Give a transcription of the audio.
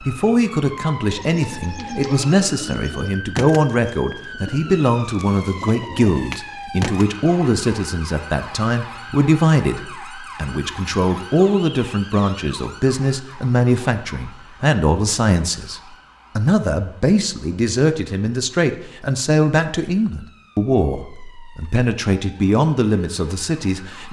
Before he could accomplish anything, it was necessary for him to go on record that he belonged to one of the great guilds into which all the citizens at that time were divided, and which controlled all the different branches of business and manufacturing, and all the sciences. Another basely deserted him in the strait and sailed back to England for war, and penetrated beyond the limits of the cities